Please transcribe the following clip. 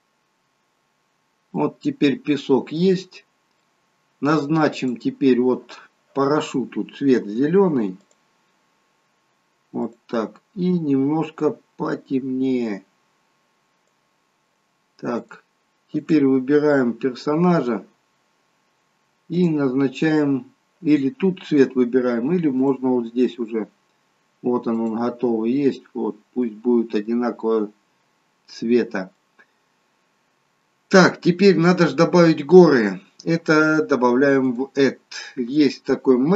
Вот теперь песок есть. Назначим теперь вот парашюту цвет зеленый. Вот так. И немножко потемнее. Так. Теперь выбираем персонажа. И назначаем. Или тут цвет выбираем. Или можно вот здесь уже. Вот он готовый есть. Вот. Пусть будет одинакового цвета. Так. Теперь надо же добавить горы. Это добавляем в Add. Есть такой